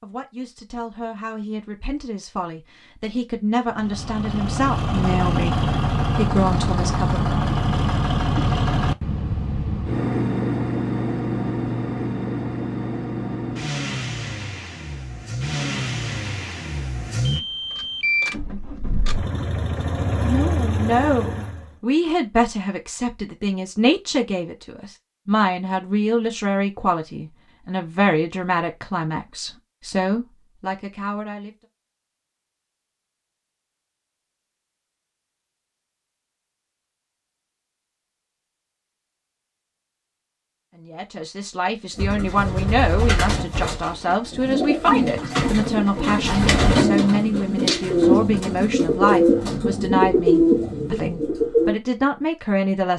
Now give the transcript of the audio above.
of what used to tell her how he had repented his folly, that he could never understand it himself. Naomi, he groaned from his cupboard. No, we had better have accepted the thing as nature gave it to us. Mine had real literary quality and a very dramatic climax. So, like a coward, I lived. And yet, as this life is the only one we know, we must adjust ourselves to it as we find it. The maternal passion, which for so many women is the absorbing emotion of life, was denied me. Nothing. But it did not make her any the less